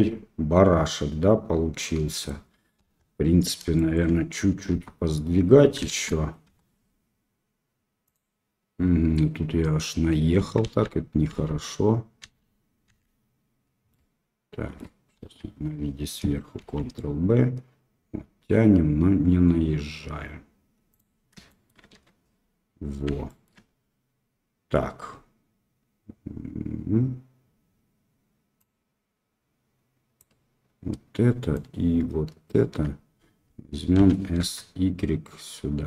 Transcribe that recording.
барашек, да, получился. В принципе, наверное, чуть-чуть поздвигать еще. Тут я аж наехал, так это нехорошо. Так, сейчас на виде сверху Ctrl-B. Тянем, но не наезжаем. Во. Так. Вот это и вот это. Возьмем SY сюда.